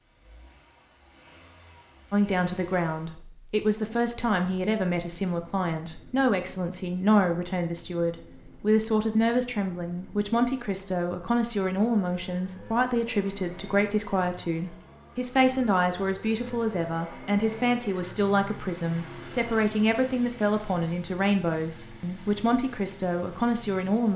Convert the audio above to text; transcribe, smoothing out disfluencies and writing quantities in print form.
Going down to the ground. It was the first time he had ever met a similar client. "No, Excellency, no," returned the steward, with a sort of nervous trembling, which Monte Cristo, a connoisseur in all emotions, rightly attributed to great disquietude. His face and eyes were as beautiful as ever, and his fancy was still like a prism, separating everything that fell upon it into rainbows, which Monte Cristo, a connoisseur in all